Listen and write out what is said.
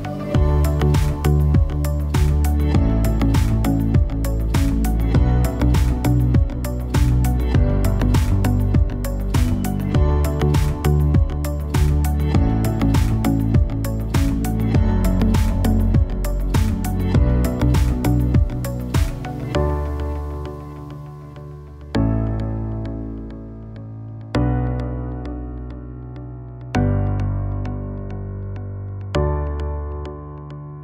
(no speech)